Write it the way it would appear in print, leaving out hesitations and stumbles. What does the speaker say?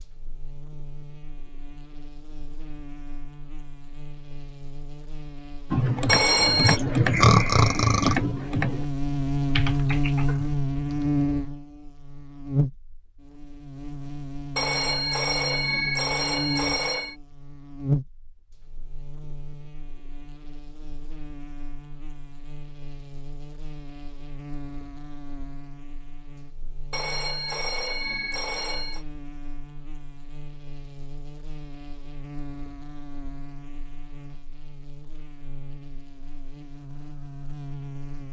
(no speech)